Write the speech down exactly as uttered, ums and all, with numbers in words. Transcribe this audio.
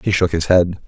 He shook his head.